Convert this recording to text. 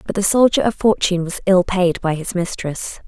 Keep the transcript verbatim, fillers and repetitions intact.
but the soldier of fortune was ill paid by his mistress.